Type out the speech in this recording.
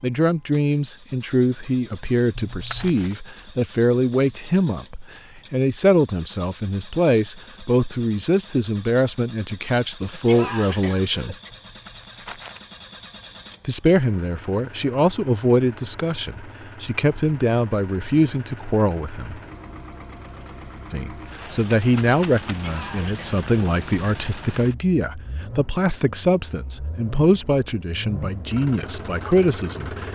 They dreamt dreams, in truth, he appeared to perceive, that fairly waked him up, and he settled himself in his place, both to resist his embarrassment and to catch the full revelation. To spare him, therefore, she also avoided discussion. She kept him down by refusing to quarrel with him, so that he now recognized in it something like the artistic idea, the plastic substance, imposed by tradition, by genius, by criticism,